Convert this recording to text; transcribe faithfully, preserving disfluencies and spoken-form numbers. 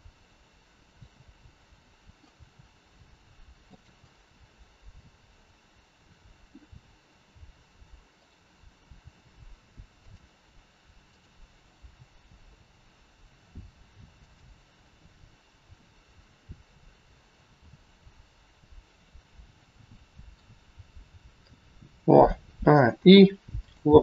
О, а, и